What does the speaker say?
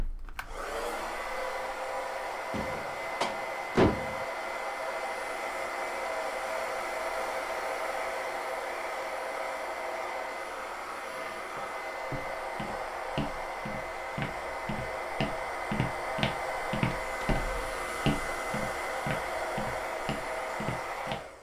(no speech)